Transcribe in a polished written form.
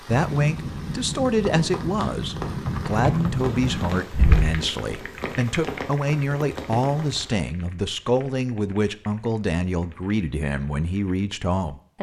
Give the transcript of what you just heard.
That wink, distorted as it was, gladdened Toby's heart immensely, and took away nearly all the sting of the scolding with which Uncle Daniel greeted him when he reached home.